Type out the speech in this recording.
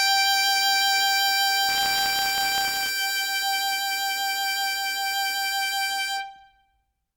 (no speech)